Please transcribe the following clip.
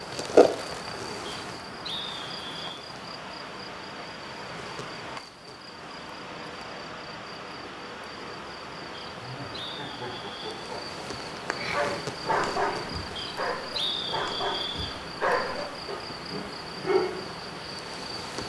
(no speech)